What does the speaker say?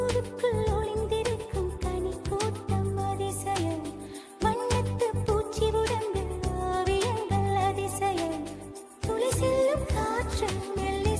(no speech)